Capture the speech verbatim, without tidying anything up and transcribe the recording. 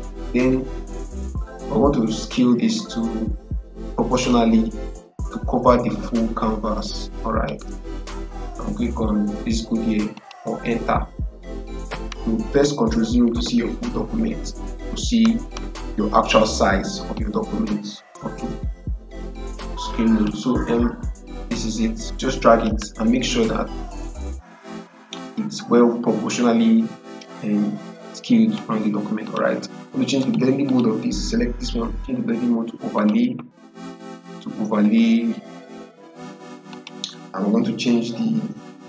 then I want to scale this to proportionally to cover the full canvas. Alright, I'll click on this code here or enter. You press control zero to see your full document, to see your actual size of your document. Okay, scale mode. So um, this is it. Just drag it and make sure that it's well proportionally um, scaled around the document. Alright, I'm going to change the blending mode of this. Select this one, change the blending mode to overlay. To overlay, I'm going to change the